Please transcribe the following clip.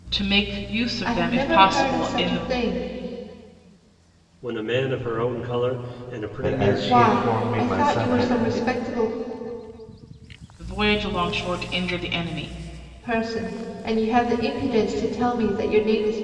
to make use of them if possible in the... When a man of her own color and a pretty girl... Wow, I thought you were so respectable. The voyage along shore to injure the enemy. Person, and you have the impudence to tell me that your name is